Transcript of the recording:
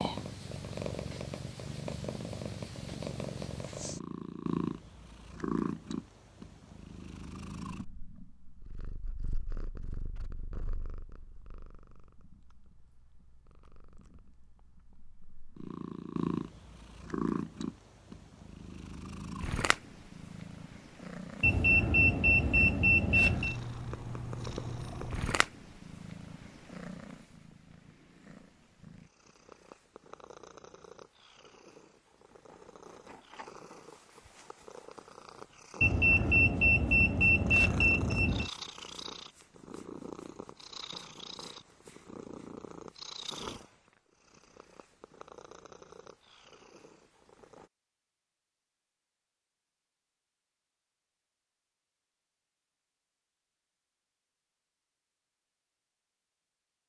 (no speech)